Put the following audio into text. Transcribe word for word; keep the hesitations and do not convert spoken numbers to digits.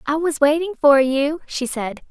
I was waiting for you, she said.